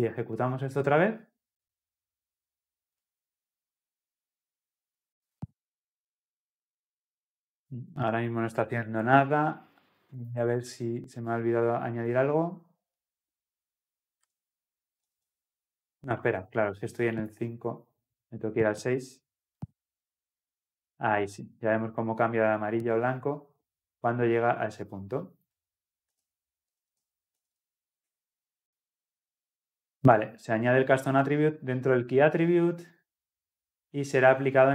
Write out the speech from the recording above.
Y ejecutamos esto otra vez. Ahora mismo no está haciendo nada. Voy a ver si se me ha olvidado añadir algo. No, espera, claro, si estoy en el 5, me tengo que ir al 6. Ahí sí, ya vemos cómo cambia de amarillo a blanco cuando llega a ese punto. Vale, se añade el custom attribute dentro del key attribute y será aplicado